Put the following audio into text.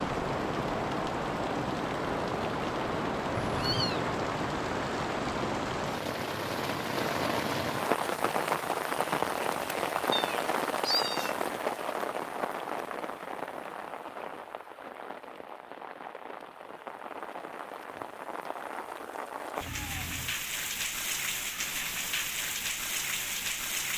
(no speech)